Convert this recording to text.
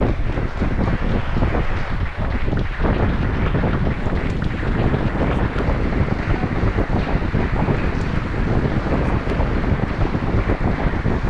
(no speech)